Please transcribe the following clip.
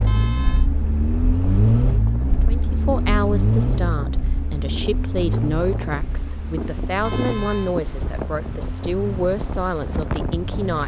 24 hours at the start, and a ship leaves no tracks. With the 1001 noises that broke the still worse silence of the inky night